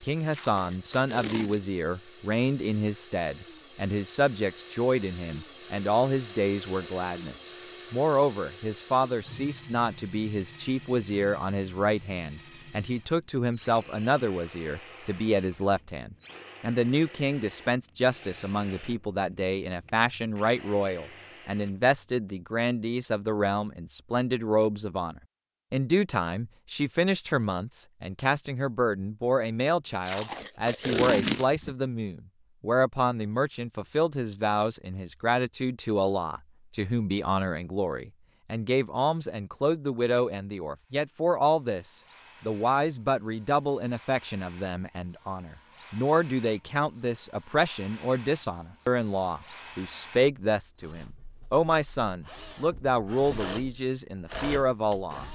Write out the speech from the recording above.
King Hassan, son of the Wazir, reigned in his stead, and his subjects joyed in him, and all his days were gladness. Moreover, his father ceased not to be his chief Wazir on his right hand, and he took to himself another Wazir to be at his left hand. And the new king dispensed justice among the people that day in a fashion right royal, and invested the grandees of the realm in splendid robes of honor. In due time she finished her months, and casting her burden, bore a male child as he were a slice of the moon. Whereupon the merchant fulfilled his vows in his gratitude to Allah, to whom be honor and glory, and gave alms and clothed the widow and the orphan. Yet for all this, the wise but redouble in affection of them and honor, nor do they count this oppression or dishonor. Her-in-law, who spake thus to him: O my son, look thou rule the lieges in the fear of Allah,